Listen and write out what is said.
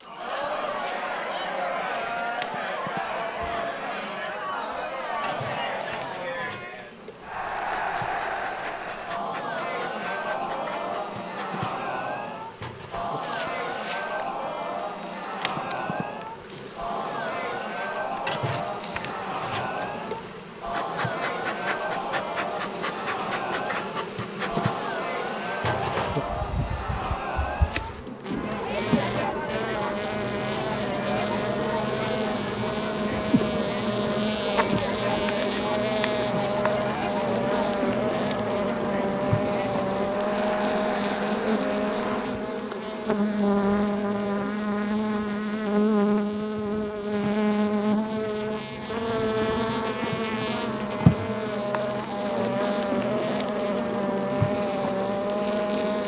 (no speech)